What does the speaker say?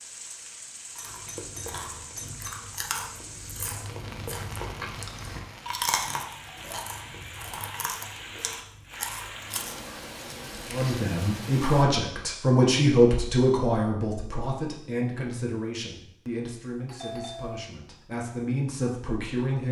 A project from which he hoped to acquire both profit and consideration, the instruments of his punishment, as the means of procuring him